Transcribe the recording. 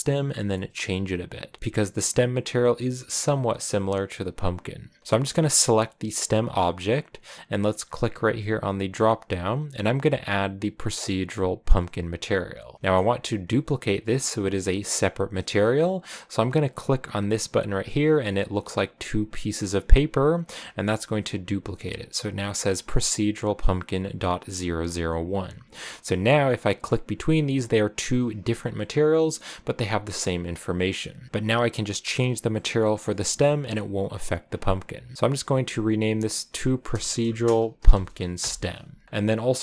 stem and then change it a bit because the stem material is somewhat similar to the pumpkin. So I'm just going to select the stem object and let's click right here on the drop down, and I'm going to add the procedural pumpkin material. Now I want to duplicate this so it is a separate material. So I'm going to click on this button right here and it looks like 2 pieces of paper, and that's going to duplicate it. So it now says procedural pumpkin.001. So now if I click between these, they are 2 different materials, but they have the same information. But now I can just change the material for the stem and it won't affect the pumpkin. So I'm just going to rename this to procedural pumpkin stem. And then also